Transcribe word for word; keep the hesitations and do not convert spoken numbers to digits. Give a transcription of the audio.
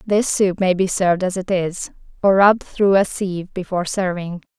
This soup may be served as it is, or rubbed through a sieve before serving.